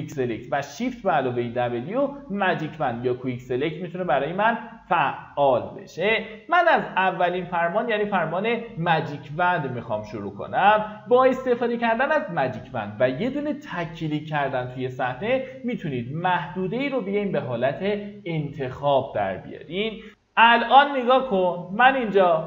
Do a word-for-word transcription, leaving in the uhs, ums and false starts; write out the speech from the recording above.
کویک سلکت و شیفت به علاوه دبلیو ماجیک بند یا کویک سلکت میتونه برای من فعال بشه. من از اولین فرمان یعنی فرمان ماجیک بند میخوام شروع کنم. با استفاده کردن از ماجیک بند و یه دونه تک کلیک کردن توی صحنه میتونید محدوده ای رو بیاین به حالت انتخاب در بیارین. الان نگاه کن، من اینجا